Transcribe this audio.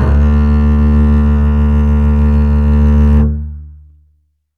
(no speech)